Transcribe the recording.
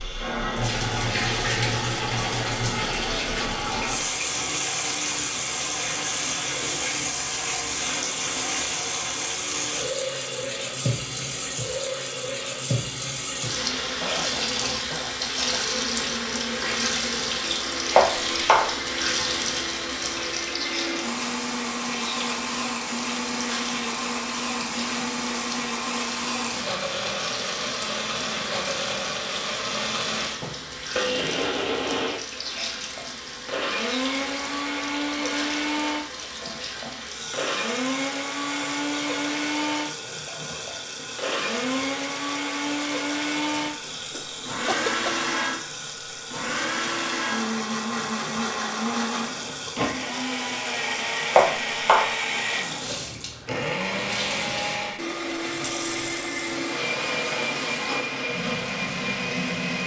(no speech)